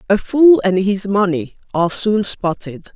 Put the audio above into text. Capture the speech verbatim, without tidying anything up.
A fool and his money are soon spotted.